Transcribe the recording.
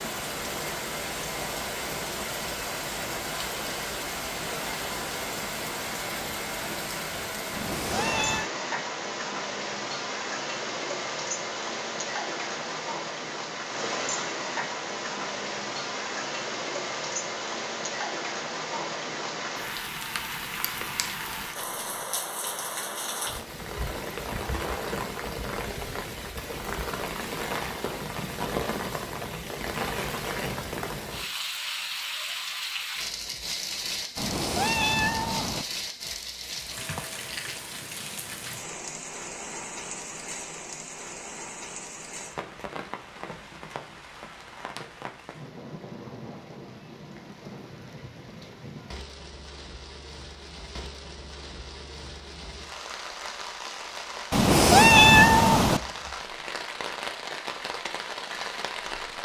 (no speech)